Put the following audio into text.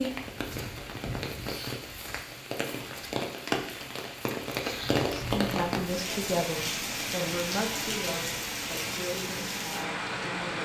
This together, and we're much together.